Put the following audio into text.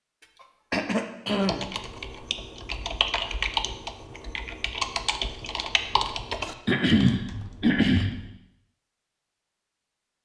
(no speech)